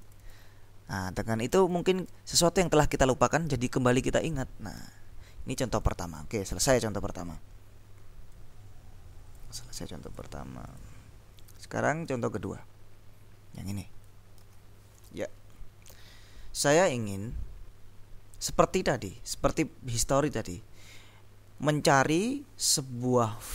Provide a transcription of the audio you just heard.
Nah, dengan itu mungkin sesuatu yang telah kita lupakan jadi kembali kita ingat. Nah, ini contoh pertama. Oke, selesai contoh pertama. Sekarang contoh kedua. Yang ini. Ya. Saya ingin seperti histori tadi, mencari sebuah